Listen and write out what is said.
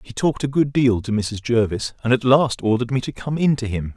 He talked a good deal to Mrs. Jervis, and at last ordered me to come in to him.